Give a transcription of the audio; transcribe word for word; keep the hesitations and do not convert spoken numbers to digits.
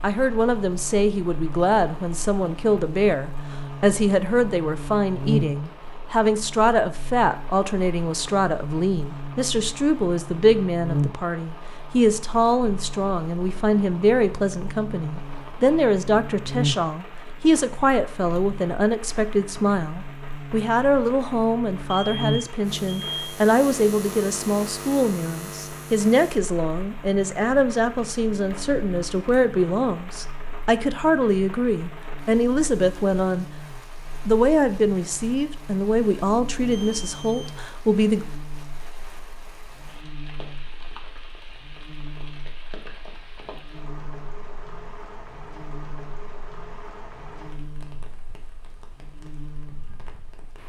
I heard one of them say he would be glad when someone killed a bear, as he had heard they were fine eating, having strata of fat alternating with strata of lean. Mister Struble is the big man of the party. He is tall and strong, and we find him very pleasant company. Then there is Doctor Téchon. He is a quiet fellow with an unexpected smile. We had our little home, and father had his pension, and I was able to get a small school near us. His neck is long, and his Adam's apple seems uncertain as to where it belongs. I could heartily agree, and Elizabeth went on, "The way I've been received, and the way we all treated Missus Holt, will be the